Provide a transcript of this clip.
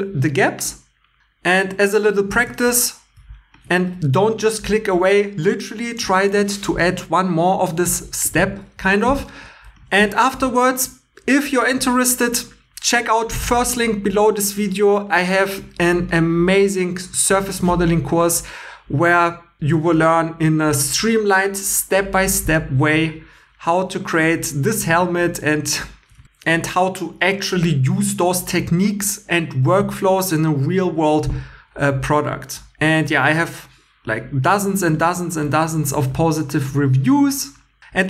the gaps. And as a little practice, and don't just click away, literally try that to add one more of this step kind of. And afterwards, if you're interested, check out first link below this video. I have an amazing surface modeling course where you will learn in a streamlined step-by-step way how to create this helmet and how to actually use those techniques and workflows in a real world product. And yeah, I have like dozens and dozens and dozens of positive reviews. And